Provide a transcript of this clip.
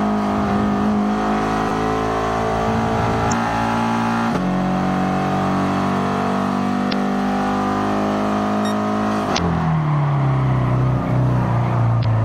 (no speech)